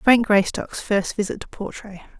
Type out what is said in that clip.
Frank Greystock's first visit to Portray.